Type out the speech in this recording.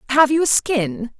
Have you a skin?